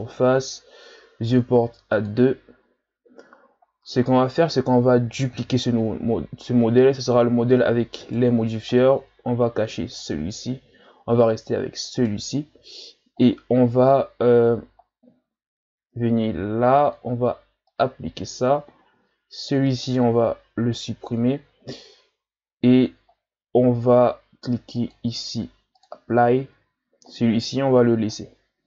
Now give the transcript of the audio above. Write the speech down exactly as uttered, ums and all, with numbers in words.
en face, viewport à deux. Ce qu'on va faire, c'est qu'on va dupliquer ce, ce modèle. Ce sera le modèle avec les modifieurs. On va cacher celui-ci. On va rester avec celui-ci. Et on va euh, venir là. On va appliquer ça. Celui-ci, on va le supprimer. Et on va cliquer ici. Apply. Celui-ci, on va le laisser.